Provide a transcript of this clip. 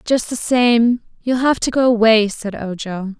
Just the same, you'll have to go away, said Ojo.